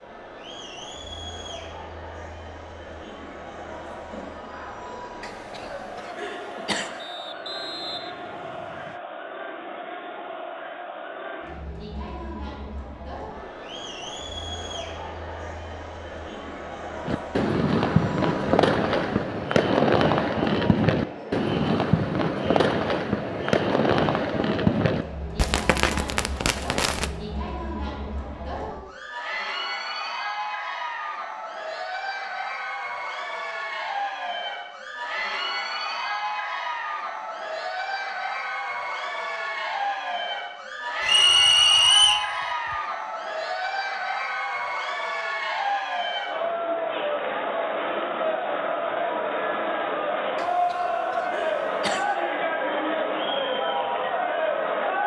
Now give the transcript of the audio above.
(no speech)